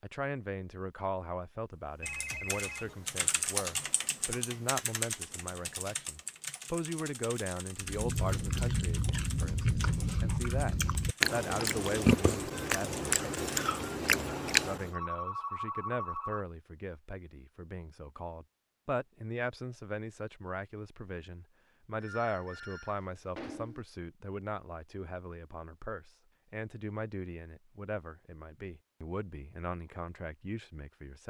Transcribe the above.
I try in vain to recall how I felt about it and what its circumstances were, but it is not momentous in my recollection. Suppose you were to go down into the old part of the country again, for instance, and see that out-of-the-way woman rubbing her nose, for she could never thoroughly forgive Peggotty for being so called. But, in the absence of any such miraculous provision, my desire was to apply myself to some pursuit that would not lie too heavily upon her purse, and to do my duty in it, whatever it might be. It would be an only contract you should make for yourself.